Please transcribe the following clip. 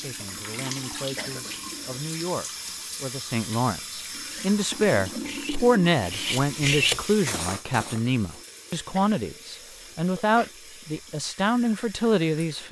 taken to the landing places of New York or the St. Lawrence. In despair, poor Ned went into seclusion like Captain Nemo. His quantities, and without the astounding fertility of these